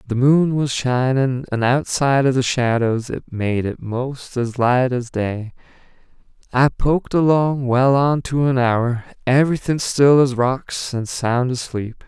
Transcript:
The moon was shining, and outside of the shadows it made it most as light as day. I poked along well on to an hour, everything still as rocks and sound asleep.